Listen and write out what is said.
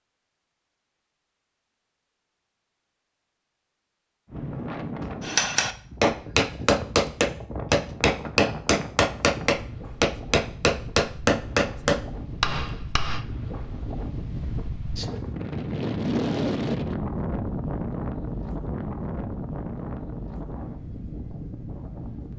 (no speech)